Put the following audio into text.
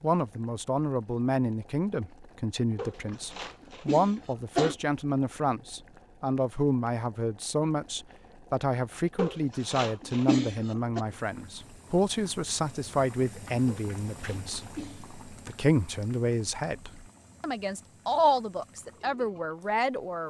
"One of the most honourable men in the kingdom," continued the prince, "one of the first gentlemen of France, and of whom I have heard so much that I have frequently desired to number him among my friends." Porthos was satisfied with envying the prince. The king turned away his head. "I'm against all the books that ever were read or